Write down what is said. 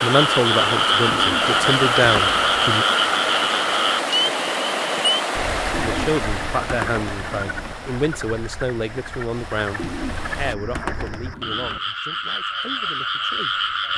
The man told about Humpty Dumpty that tumbled down. The children clapped their hands and cried. In winter, when the snow lay glittering on the ground, the hare would often come leaping along and jump right over the little tree.